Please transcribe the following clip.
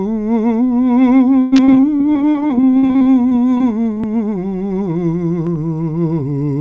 (no speech)